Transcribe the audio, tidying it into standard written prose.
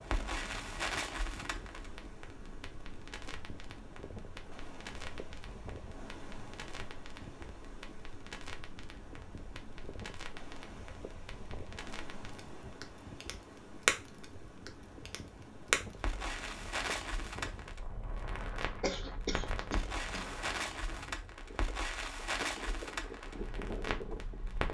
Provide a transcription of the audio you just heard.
(no speech)